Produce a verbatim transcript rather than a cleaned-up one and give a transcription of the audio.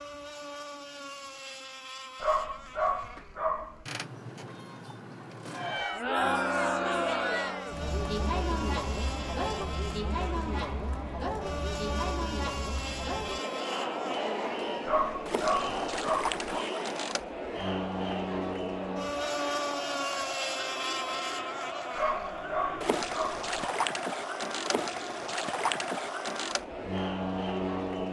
(no speech)